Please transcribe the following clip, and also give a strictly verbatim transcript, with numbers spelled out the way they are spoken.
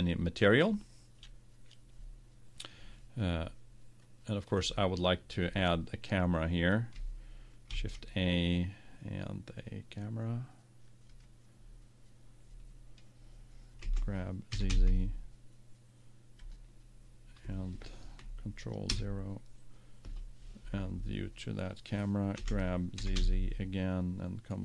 material. Uh, and of course I would like to add a camera here. Shift A and a camera. Grab Z Z and Control zero and view to that camera. Grab Z Z again and come